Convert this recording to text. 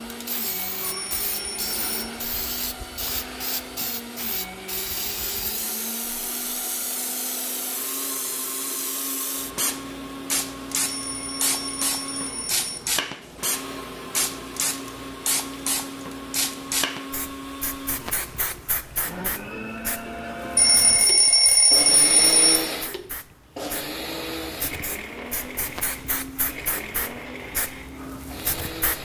(no speech)